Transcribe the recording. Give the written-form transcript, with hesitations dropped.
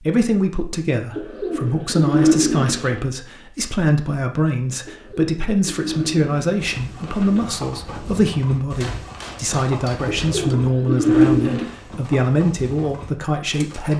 Everything we put together, from hooks and eyes to skyscrapers, is planned by our brains, but depends for its materialisation upon the muscles of the human body. Decided digressions from the normal as the round head of the Alimentive or the kite-shaped head